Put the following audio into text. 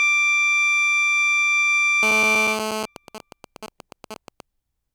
(no speech)